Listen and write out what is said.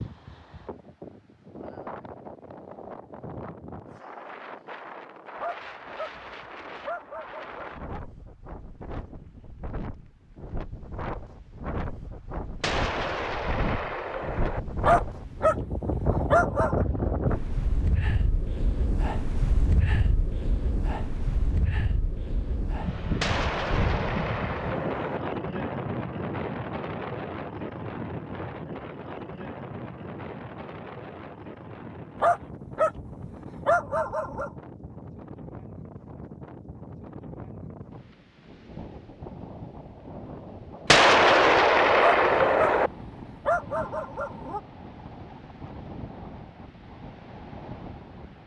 (no speech)